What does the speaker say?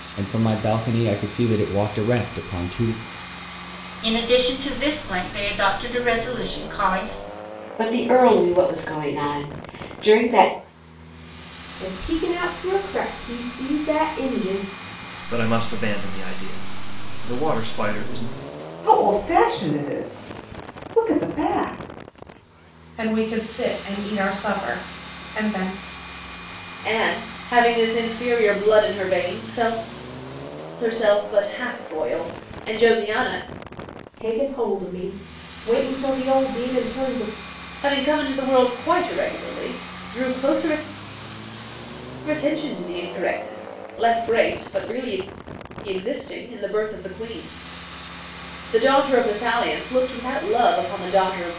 and from my balcony I could see that it walked erect upon 2. In addition to this point, they adopted a resolution calling. But the Earl knew what was going on. During that, and peeking out through a crack, he sees that Indian. But I must abandon the idea. The water spider isn't. How old-fashioned it is. Look at the back. And we could sit and eat our supper, and then. Anne, having this inferior blood in her veins, felt herself but half royal, and Josiana, taking hold of me, waiting till the old demon turns of, having come into the world quite irregularly, drew closer her attention to the incorrectness, less great, but really existing in the birth of the Queen. The daughter of Thessalius looked without love upon the daughter of